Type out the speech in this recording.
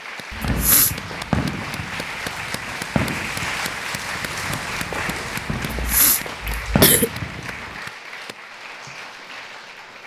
(no speech)